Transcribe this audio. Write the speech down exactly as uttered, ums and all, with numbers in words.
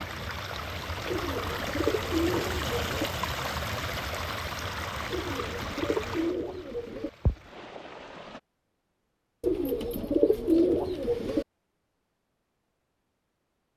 (no speech)